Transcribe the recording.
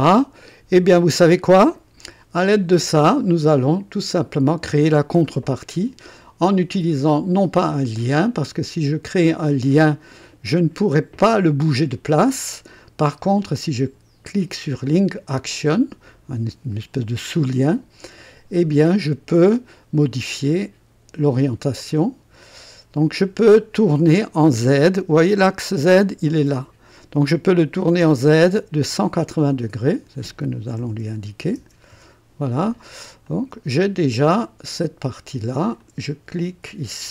Eh bien, vous savez quoi? À l'aide de ça, nous allons tout simplement créer la contrepartie en utilisant non pas un lien, parce que si je crée un lien, je ne pourrai pas le bouger de place. Par contre, si je clique sur Link Action, une espèce de sous-lien, eh bien, je peux modifier l'orientation. Donc, je peux tourner en Z. Vous voyez, l'axe Z, il est là. Donc, je peux le tourner en Z de 180 degrés. C'est ce que nous allons lui indiquer. Voilà. Donc, j'ai déjà cette partie-là. Je clique ici.